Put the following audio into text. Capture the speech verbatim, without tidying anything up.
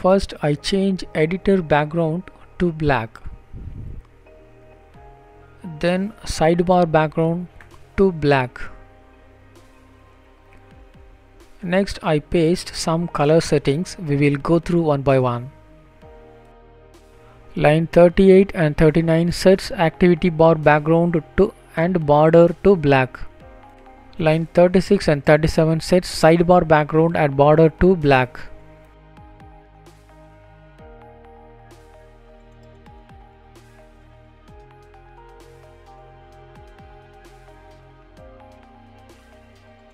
First I change editor background to black, then sidebar background to black. Next I paste some color settings. We will go through one by one. Line thirty-eight and thirty-nine sets activity bar background to and border to black. Line thirty-six and thirty-seven sets sidebar background and border to black.